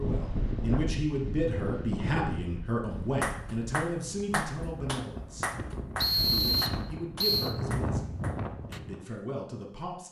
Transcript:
in which he would bid her be happying her away in a tone of semi-paternal benevolence, after which he would give her his blessing and bid farewell to the pomps